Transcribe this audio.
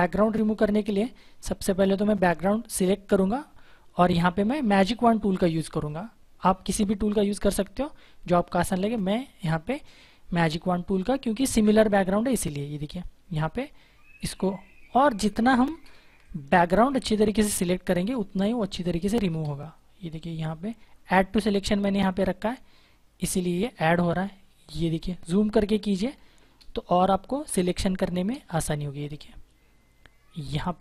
Background remove करने के लिए सबसे पहले तो मैं बैकग्राउंड सिलेक्ट करूंगा और यहाँ पे मैं मैजिक वॉन्ड टूल का यूज़ करूंगा। आप किसी भी टूल का यूज़ कर सकते हो जो आपको आसान लगे। मैं यहाँ पे मैजिक वॉन्ड टूल का, क्योंकि सिमिलर बैकग्राउंड है इसीलिए। ये देखिए यहाँ पे इसको, और जितना हम बैकग्राउंड अच्छी तरीके से सिलेक्ट करेंगे उतना ही वो अच्छी तरीके से रिमूव होगा। ये देखिए यहाँ पे ऐड टू सिलेक्शन मैंने यहाँ पे रखा है, इसीलिए ये ऐड हो रहा है। ये देखिए जूम करके कीजिए तो और आपको सिलेक्शन करने में आसानी होगी। ये देखिए यहाँ